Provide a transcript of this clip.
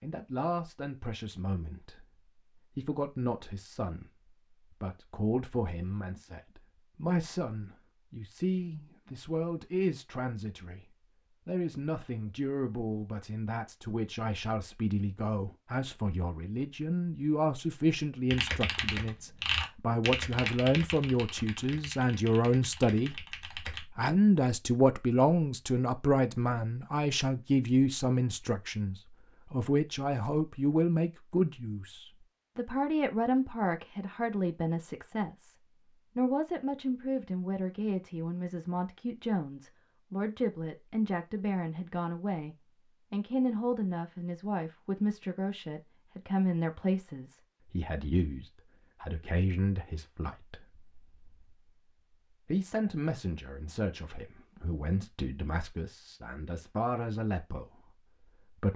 In that last and precious moment, he forgot not his son, but called for him and said, "My son, you see, this world is transitory. There is nothing durable but in that to which I shall speedily go. As for your religion, you are sufficiently instructed in it, by what you have learned from your tutors and your own study. And as to what belongs to an upright man, I shall give you some instructions, of which I hope you will make good use." The party at Rudham Park had hardly been a success, nor was it much improved in wit or gaiety when Mrs. Montacute Jones, Lord Giblet, and Jack De Baron had gone away, and Canon Holdenough and his wife, with Mr. Groschut, had come in their places. He had occasioned his flight. He sent a messenger in search of him, who went to Damascus and as far as Aleppo, but